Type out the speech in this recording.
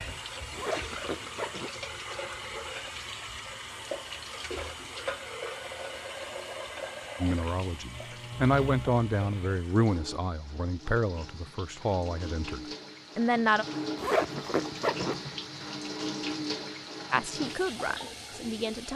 Mineralogy. And I went on down a very ruinous aisle, running parallel to the first hall I had entered. And then not as he could run, and began to